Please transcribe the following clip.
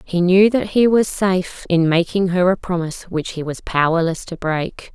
He knew that he was safe in making her a promise which he was powerless to break.